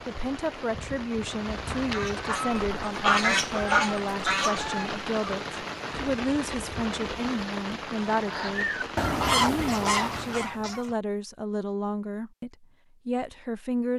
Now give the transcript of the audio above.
The pent-up retribution of 2 years descended on Alma's head in the last question of Gilbert's. She would lose his friendship anyhow when that occurred, but meanwhile she would have the letters a little longer. Yet her fingers